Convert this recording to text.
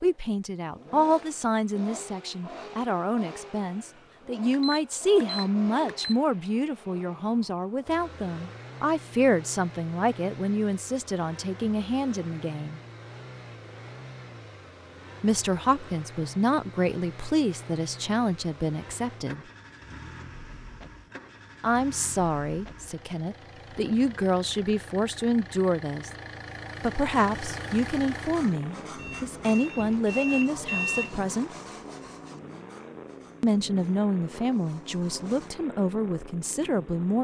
We painted out all the signs in this section at our own expense, that you might see how much more beautiful your homes are without them. I feared something like it when you insisted on taking a hand in the game." Mr. Hopkins was not greatly pleased that his challenge had been accepted. "I'm sorry," said Kenneth, "that you girls should be forced to endure this. But perhaps you can inform me, is anyone living in this house at present?" Mention of knowing the family, Joyce looked him over with considerably more